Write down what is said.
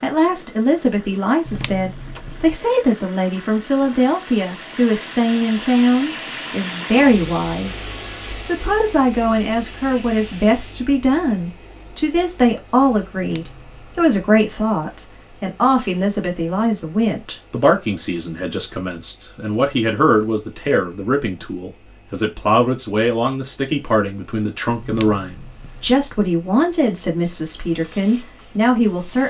At last Elizabeth Eliza said, "They say that the lady from Philadelphia, who is staying in town, is very wise. Suppose I go and ask her what is best to be done." To this they all agreed. It was a great thought, and off Elizabeth Eliza went. The barking season had just commenced, and what he had heard was the tear of the ripping tool as it plowed its way along the sticky parting between the trunk and the rind. "Just what he wanted," said Mrs. Peterkin. "Now he will certainly